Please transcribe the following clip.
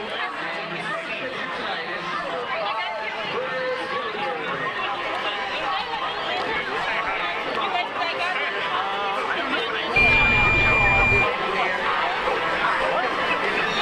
(no speech)